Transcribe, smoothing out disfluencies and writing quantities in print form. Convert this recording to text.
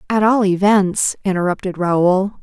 "At all events," interrupted Raoul,